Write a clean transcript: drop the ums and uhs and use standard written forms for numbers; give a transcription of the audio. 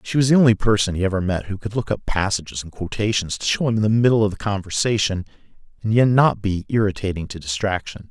She was the only person he ever met who could look up passages and quotations to show him in the middle of the conversation and yet not be irritating to distraction.